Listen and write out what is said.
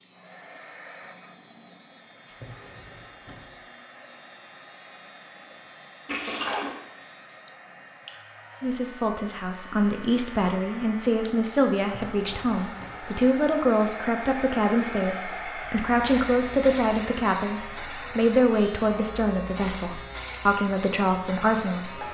Mrs. Fulton's house on the East Battery, and see if Miss Sylvia had reached home. The two little girls crept up the cabin stairs, and crouching close to the side of the cabin, made their way toward the stern of the vessel, talking of the Charleston arsenal,